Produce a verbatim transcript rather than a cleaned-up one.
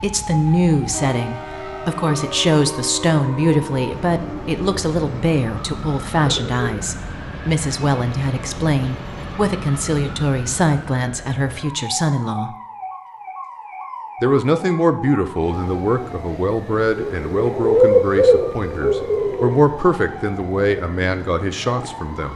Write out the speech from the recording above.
It's the new setting. Of course, it shows the stone beautifully, but it looks a little bare to old-fashioned eyes, Missus Welland had explained, with a conciliatory side glance at her future son-in-law. There was nothing more beautiful than the work of a well-bred and well-broken brace of pointers, or more perfect than the way a man got his shots from them.